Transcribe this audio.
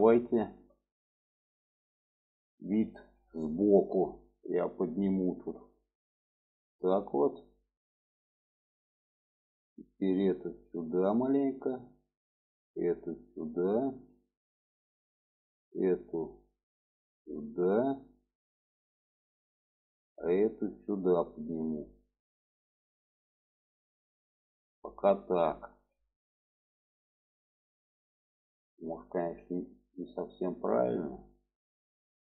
Давайте вид сбоку я подниму тут так вот. Теперь этот сюда маленько, этот сюда, эту сюда, а эту сюда подниму. Пока так. Может, конечно, не совсем правильно.